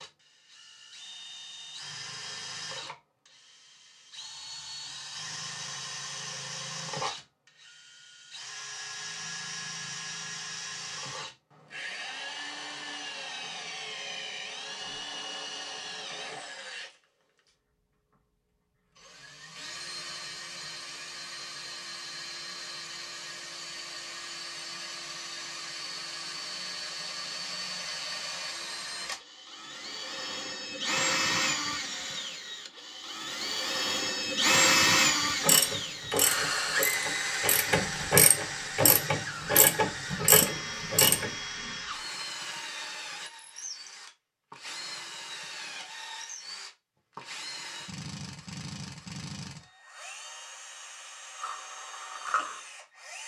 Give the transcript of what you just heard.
(no speech)